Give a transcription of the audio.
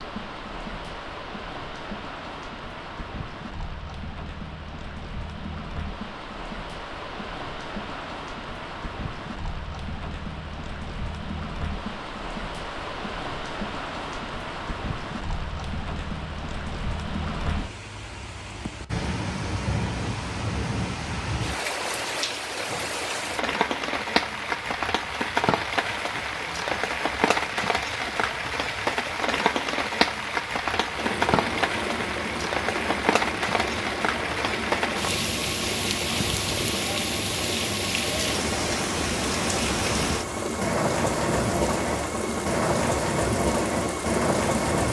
(no speech)